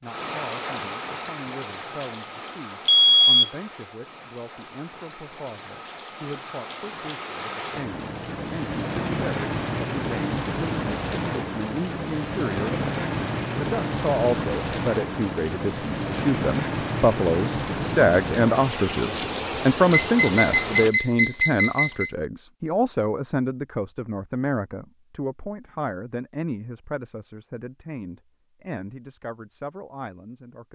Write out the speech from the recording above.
Not far from here the fine river fell into the sea, on the banks of which dwelt the anthropophagi who had fought so fiercely with the Spaniards, and, it is said, had prevailed over the Portuguese and into the interior of the country. The Dutch saw also, but at too great a distance to shoot them, buffaloes, stags, and ostriches, and from a single nest they obtained 10 ostrich eggs. He also ascended the coast of North America, to a point higher than any his predecessors had attained, and he discovered several islands and